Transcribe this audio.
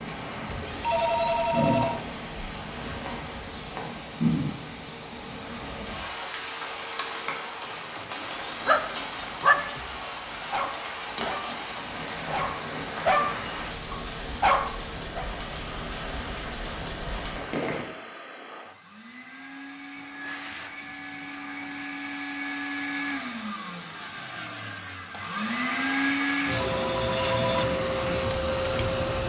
(no speech)